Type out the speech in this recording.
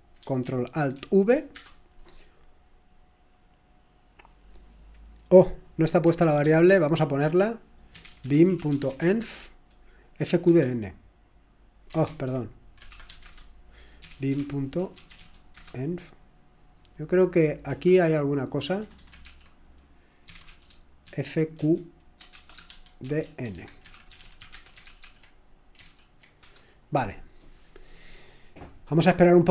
Control Alt V. Oh, no está puesta la variable, vamos a ponerla. Bim.env fqdn. Oh, perdón. Bim.env. Yo creo que aquí hay alguna cosa. fqdn. Vale. Vamos a esperar un poco.